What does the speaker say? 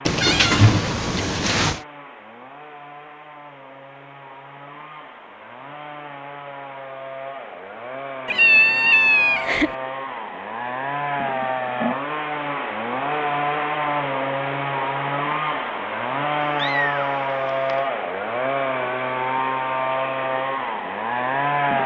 (no speech)